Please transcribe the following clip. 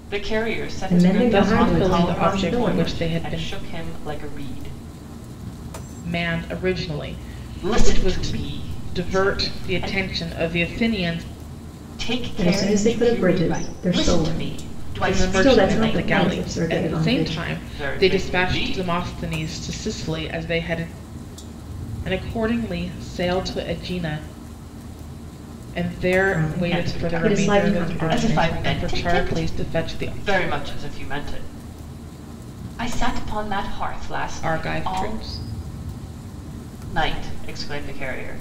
The carrier set his grippers on the collar object on which they had been, and shook him like a reed. Man originally. Listen was to me, divert the attention of the Athenians. Take care. As soon as they put up bridges, they're stolen. Do I still that's the galleys. At the same time, they dispatched Demosthenes to Sicily as they headed, and accordingly sailed to Aegina, and there waited for the remainder of the party, and for Charicles to fetch the... Very much as if you meant it. I sat upon that hearth last Argive troops. Night, exclaimed the carrier.